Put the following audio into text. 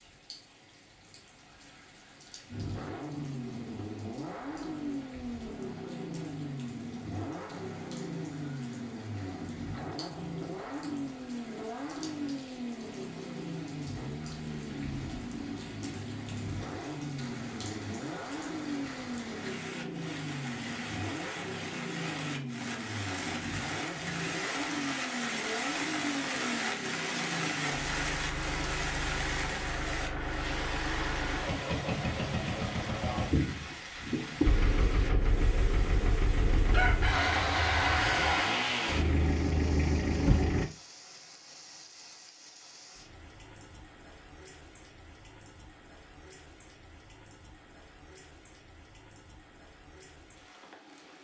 (no speech)